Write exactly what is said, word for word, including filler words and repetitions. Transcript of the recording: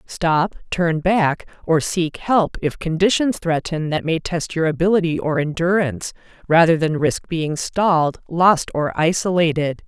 Stop, turn back, or seek help if conditions threaten that may test your ability or endurance, rather than risk being stalled, lost, or isolated.